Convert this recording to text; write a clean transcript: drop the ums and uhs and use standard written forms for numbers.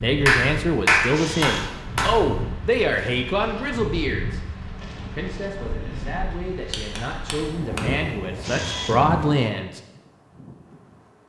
Edgar's answer was still the same. Oh, they are Hakon Grizzlebeards. The princess was in a sad way that she had not chosen the man who had such broad lands.